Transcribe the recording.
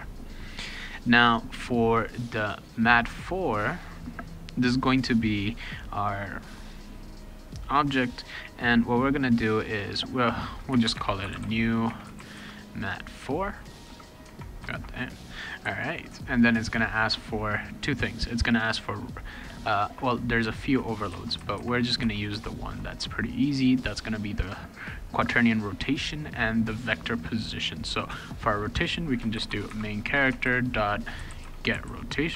Now for the mat4, this is going to be our object, and what we're going to do is we'll just call it a new mat4. God damn. Alright, and then it's going to ask for two things. It's going to ask for well, there's a few overloads, but we're just going to use the one that's pretty easy. That's going to be the quaternion rotation and the vector position. So for our rotation, we can just do main character dot get rotation.